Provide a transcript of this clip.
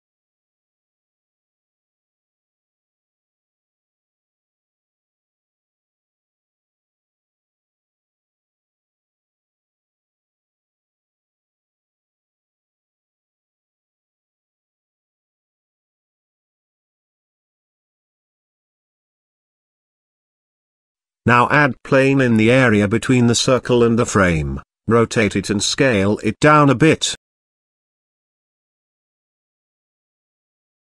Now add plane in the area between the circle and the frame, rotate it and scale it down a bit.